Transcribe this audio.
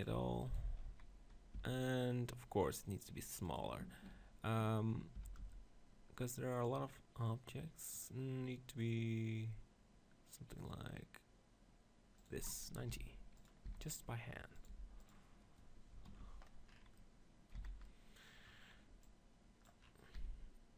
it all, and of course it needs to be smaller because there are a lot of objects. Need to be something like this, 90, just by hand.